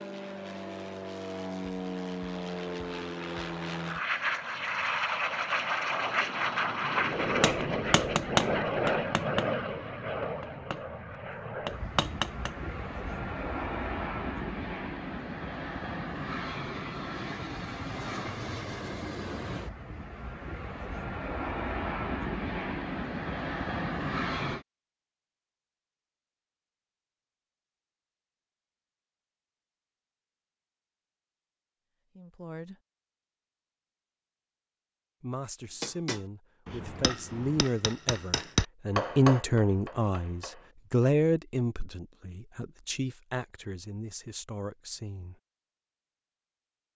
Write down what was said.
he implored. Master Simeon, with face leaner than ever and inturning eyes, glared impotently at the chief actors in this historic scene.